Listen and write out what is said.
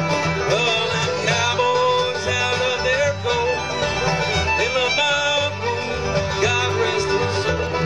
(no speech)